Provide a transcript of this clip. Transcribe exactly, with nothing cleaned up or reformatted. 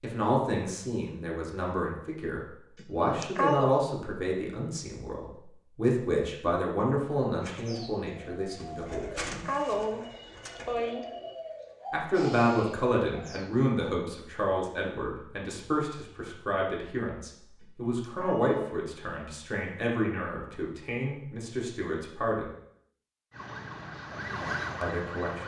If in all things seen there was number and figure, why should they not also pervade the unseen world, with which, by their wonderful and unchangeable nature, they seem to hold? Alô? Oi. After the Battle of Culloden had ruined the hopes of Charles Edward and dispersed his prescribed adherents, it was Colonel Whitefoot's turn to strain every nerve to obtain Mister Stuart's pardon. By their collection.